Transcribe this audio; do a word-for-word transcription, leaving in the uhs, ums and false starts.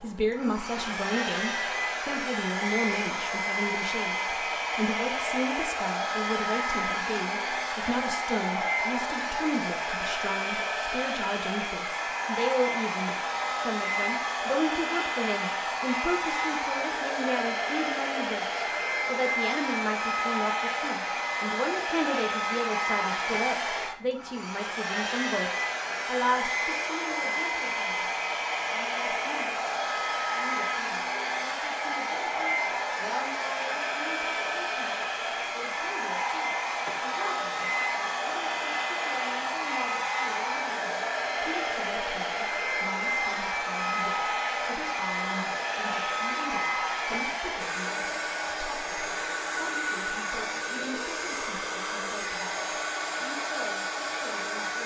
His beard and mustache had grown again, more heavy and more mannish from having been shaved, and the look seen with the scar over the right temple gave, if not a stern, at least a determined look to the strong, spare-jawed young face. "They will even, some of them, go into wood for him, and purposely to let him gather good many votes, so that the enemy might be turned off the king, and when the candidate of the other side is put up, they too might give him some votes. Alas, to see him rejected by them, and that he, and the king, will have to negotiate well nigh an impossible task. But it can be achieved. The problem is whether such declaring their modesty will enable them." King Tybalt turned, modest in his pride and wit, with his arm and leg and with even gait somewhat thicker than the others, talked with them, tried to take and focus and insisted peacefully on the right path, and said, persuadingly,